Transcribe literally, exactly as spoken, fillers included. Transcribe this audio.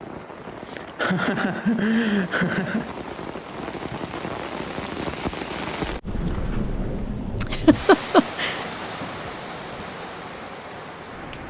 (no speech)